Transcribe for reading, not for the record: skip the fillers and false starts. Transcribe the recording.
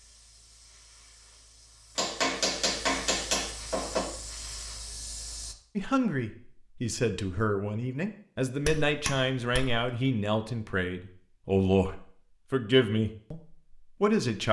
"I'm hungry," he said to her one evening. As the midnight chimes rang out, he knelt and prayed. "O Lord, forgive me." "What is it, child?"